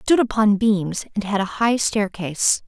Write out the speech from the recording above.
stood upon beams and had a high staircase.